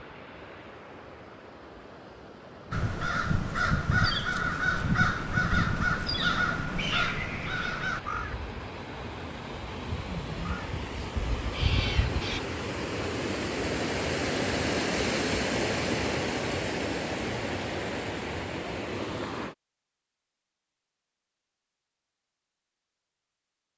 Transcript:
(no speech)